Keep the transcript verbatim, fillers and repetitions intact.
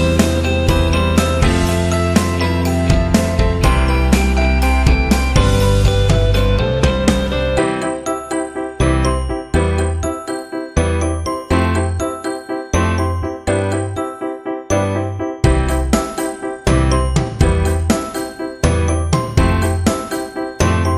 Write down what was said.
(no speech)